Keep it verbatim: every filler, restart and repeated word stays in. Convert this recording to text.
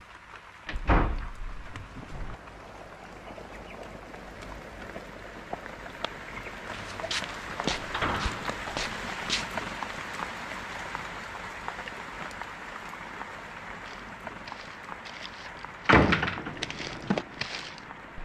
(no speech)